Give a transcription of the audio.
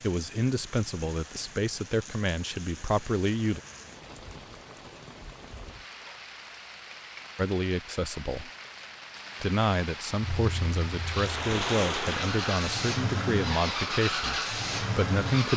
It was indispensable that the space at their command should be properly utilized, readily accessible. Deny that some portions of the terrestrial globe had undergone a certain degree of modification, but nothing could